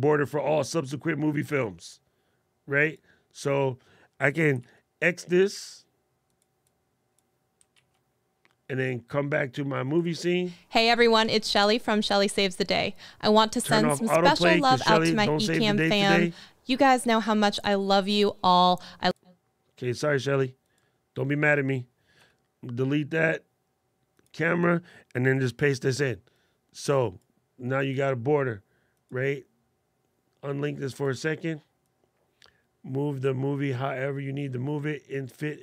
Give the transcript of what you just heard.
border for all subsequent movie films, right? So I can X this and then come back to my movie scene. Hey everyone, it's Shelly from Shelly Saves the Day. I want to send some special love out to my Ecamm fam. You guys know how much I love you all. Okay, sorry, Shelly. Don't be mad at me. Delete that camera and then just paste this in. So now you got a border, right? Unlink this for a second. Move the movie however you need to move it and fit